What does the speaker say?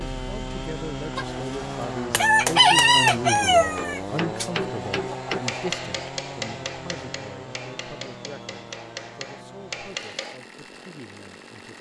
Altogether, legislative bodies faces unusual, uncomfortable, and distant from the repository of public record for the sole purpose of distributing them into